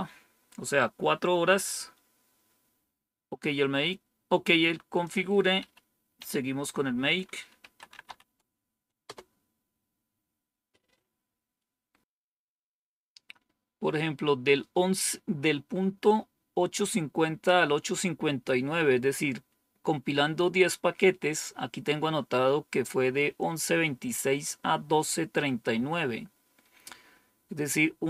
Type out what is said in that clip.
o sea, 4 horas. Ok, el make. Ok, el configure. Seguimos con el make. Por ejemplo, del punto 850 al 859, es decir, compilando 10 paquetes, aquí tengo anotado que fue de 1126 a 1239. Es decir,